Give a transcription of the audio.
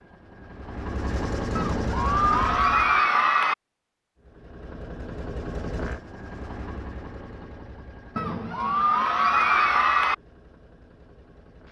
(no speech)